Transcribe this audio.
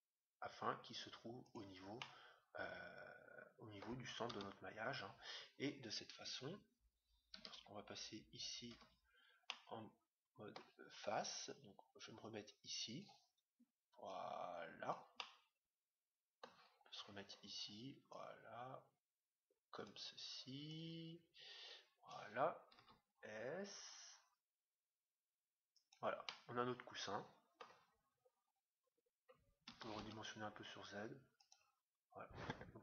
afin qu'il se trouve au niveau du centre de notre maillage, hein. Et de cette façon, on va passer ici en mode face, donc je vais me remettre ici, voilà, se remettre ici, voilà, comme ceci, voilà, voilà, on a notre coussin, on peut le redimensionner un peu sur Z, voilà.